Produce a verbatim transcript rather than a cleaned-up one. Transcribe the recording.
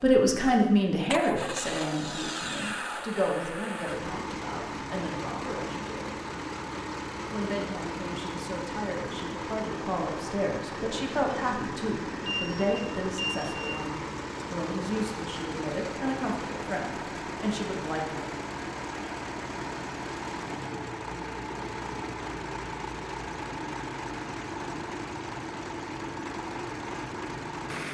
But it was kind of mean to Harriet saying to go with her and get her talked about, and then drop her as she did. When bedtime came, she was so tired that she could hardly crawl upstairs, but she felt happy too, for the day had been a successful one. The room was useful, she admitted, and a comfortable friend, and she would have liked her.